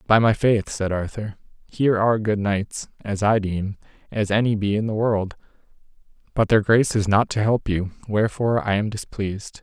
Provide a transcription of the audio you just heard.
By my faith, said Arthur, here are good knights, as I deem, as any be in the world. But their grace is not to help you, wherefore I am displeased.